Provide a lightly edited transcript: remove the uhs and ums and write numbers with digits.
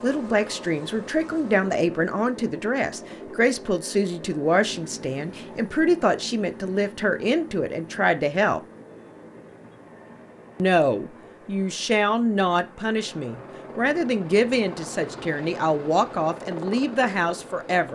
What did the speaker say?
Little black streams were trickling down the apron onto the dress. Grace pulled Susie to the washing stand, and Prudy thought she meant to lift her into it and tried to help. "No, you shall not punish me. Rather than give in to such tyranny, I'll walk off and leave the house forever."